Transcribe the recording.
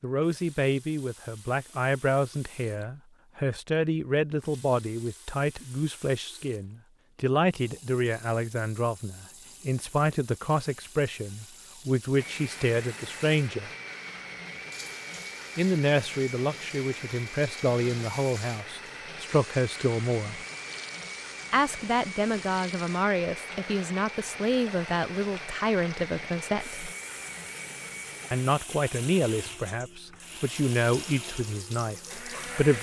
The rosy baby with her black eyebrows and hair, her sturdy red little body with tight goose-flesh skin, delighted Darya Alexandrovna, in spite of the cross expression with which she stared at the stranger. In the nursery, the luxury which had impressed Dolly in the whole house struck her still more. Ask that demagogue of a Marius if he is not the slave of that little tyrant of a Cosette. And not quite a nihilist, perhaps, but you know, eats with his knife, but a